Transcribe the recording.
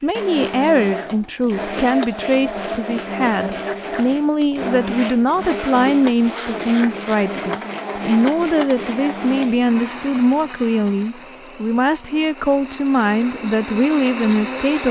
Many errors, in truth, can be traced to this head, namely, that we do not apply names to things rightly. In order that this may be understood more clearly, we must here call to mind that we live in a state